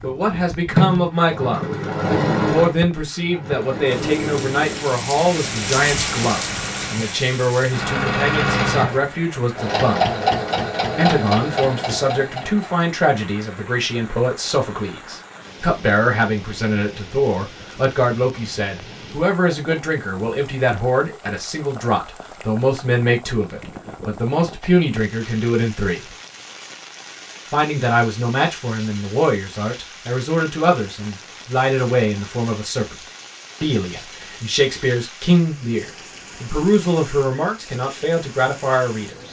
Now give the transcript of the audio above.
But what has become of my glove? The dwarf then perceived that what they had taken overnight for a hall was the giant's glove, and the chamber where his 2 companions had sought refuge was the club. Antigone forms the subject of 2 fine tragedies of the Grecian poet Sophocles. Cupbearer having presented it to Thor, Utgard Loki said, "Whoever is a good drinker will empty that hoard at a single draught, though most men make 2 of it, but the most puny drinker can do it in 3. Finding that I was no match for him in the warrior's art, I resorted to others and glided away in the form of a serpent. Ophelia, in Shakespeare's King Lear. The perusal of her remarks cannot fail to gratify our readers.